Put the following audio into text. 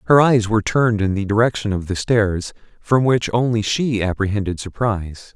Her eyes were turned in the direction of the stairs, from which only she apprehended surprise.